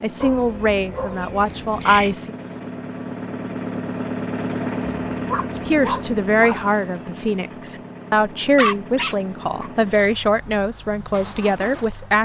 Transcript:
A single ray from that watchful eye pierced to the very heart of the phoenix. Loud, cheery whistling call. A very short notes run close together with